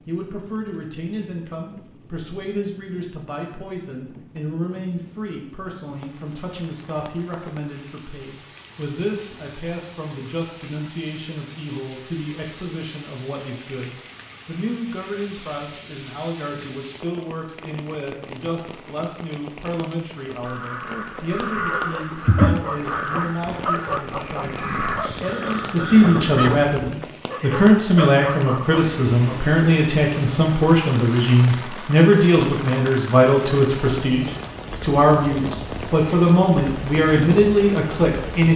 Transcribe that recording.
He would prefer to retain his income, persuade his readers to buy poison, and remain free, personally, from touching the stuff he recommended for pay. With this, I pass from the just denunciation of evil to the exposition of what is good. The new governing press is an oligarchy which still works in with a just less new parliamentary oligarchy. The editor became is a mouthpiece of the proprietor. Editors succeed each other rapidly. The current simulacrum of criticism, apparently attacking some portion of the regime, never deals with matters vital to its prestige, to our views. But for the moment, we are admittedly a clique in